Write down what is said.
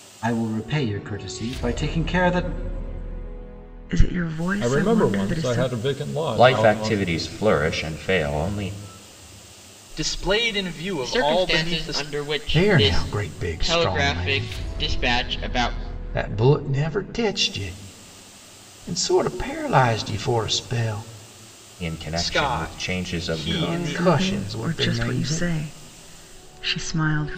I will repay your courtesy by taking care that... Is it your voice? I remember once I had a vacant lot. Life activities flourish and fail only displayed in view of all beneath the under which there now, great big telegraphic dispatch about that bullet never touched you and sort of paralyzed you for a spell. In connection with changes of concussions, or just what you say. She smiled.